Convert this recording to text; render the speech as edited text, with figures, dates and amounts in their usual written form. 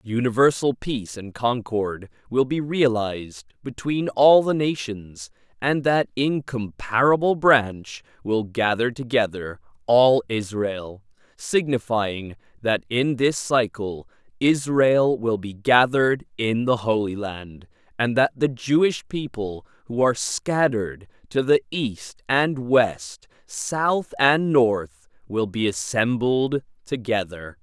Universal peace and concord will be realized between all the nations, and that incomparable branch will gather together all Israel, signifying that in this cycle Israel will be gathered in the Holy Land, and that the Jewish people who are scattered to the east and west, south and north, will be assembled together.